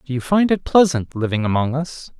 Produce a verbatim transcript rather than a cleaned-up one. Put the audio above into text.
Do you find it pleasant living among us?